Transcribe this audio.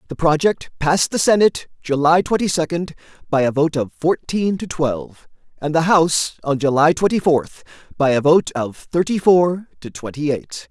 The project passed the Senate July 22nd by a vote of 14 to 12, and the House on July 24th by a vote of 34 to 28.